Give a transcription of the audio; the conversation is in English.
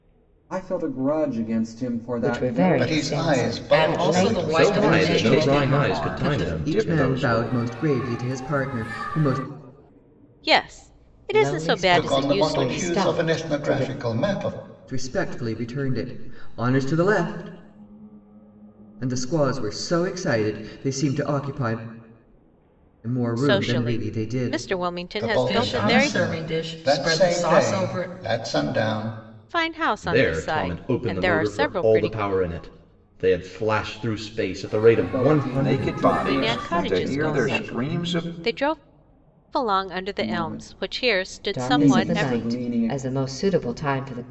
I felt a grudge against him for that. But his eyes bulged. Also the white that no drying eyes could time them. Each man bowed most gravely to his partner, who most... Yes, it isn't so bad as it used to be. Of an ethnographical map of... respectfully returned it. Honors to the left. And the squaws were so excited, they seemed to occupy more room than really they did. Mr. Wilmington has built a very serving dish, spread the sauce over it. At sundown. Fine house on this side, and there are several pretty... all the power in it. They had flashed through space at the rate of 100 naked bodies. Their screams of... They drove along under the elms, which here stood somewhat... as the most suitable time for the